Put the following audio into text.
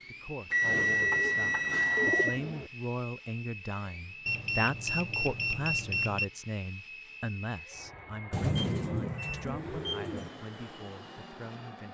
The court all roared to stop, aflame with royal anger dying. That's how court plaster got its name, unless I'm correctly blind. Struck on eyelid when before the throne had been